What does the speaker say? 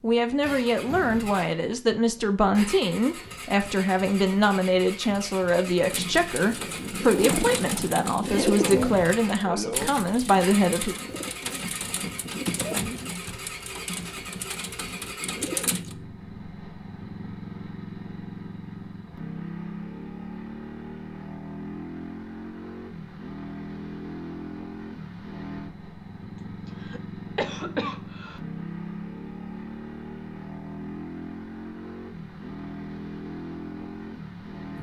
We have never yet learned why it is that Mr. Bonteen, after having been nominated Chancellor of the Exchequer, for the appointment to that office was declared in the House of Commons by the head of his...